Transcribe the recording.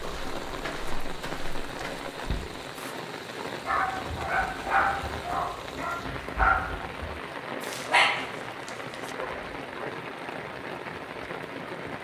(no speech)